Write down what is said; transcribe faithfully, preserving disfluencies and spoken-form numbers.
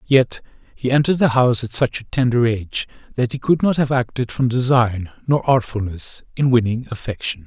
Yet he entered the house at such a tender age that he could not have acted from design nor artfulness in winning affection.